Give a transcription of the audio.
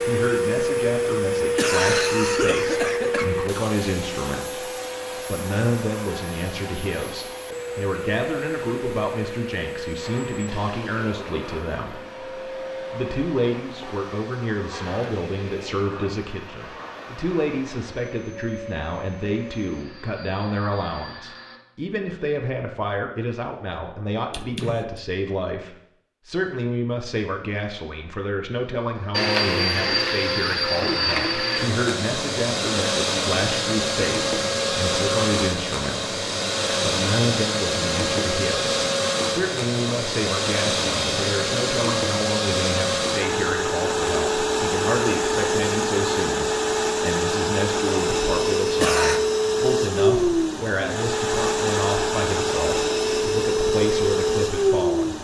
He heard message after message flash through space and click on his instrument, but none of them was an answer to his. They were gathered in a group about Mr. Jenks, who seemed to be talking earnestly to them. The two ladies were over near the small building that served as a kitchen. The two ladies suspected the truth now, and they too cut down their allowance. Even if they have had a fire, it is out now, and they ought to be glad to save life. Certainly we must save our gasoline, for there is no telling how long we may have to stay here and call it help. He heard message after message flash through space and click on his instrument, but none of them was an answer to his. Certainly we must save our gasoline, for there is no telling how long we may have to stay here and call for help. We can hardly expect any so soon. And Mrs. Nestor would depart with a sigh, close enough, whereat Mr. Park went off by himself to look at the place where the cliff had fallen.